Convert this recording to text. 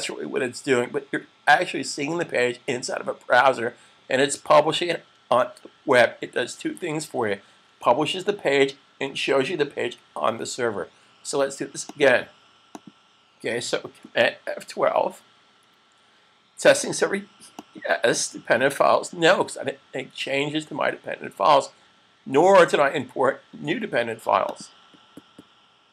really what it's doing, but you're actually seeing the page inside of a browser, and it's publishing it on the web. It does two things for you. Publishes the page and shows you the page on the server. So let's do this again. Okay, so Command F12. Testing server, yes. Dependent files, no, because I didn't make changes to my dependent files, nor did I import new dependent files.